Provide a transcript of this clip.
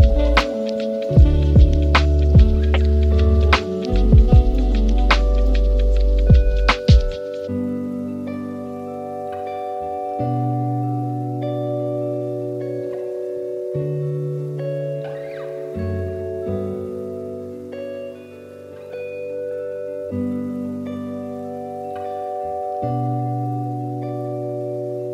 (no speech)